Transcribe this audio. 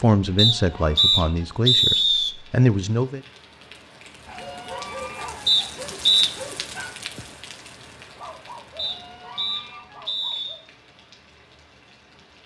forms of insect life upon these glaciers, and there was no